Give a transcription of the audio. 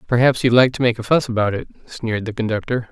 Perhaps you'd like to make a fuss about it, sneered the conductor.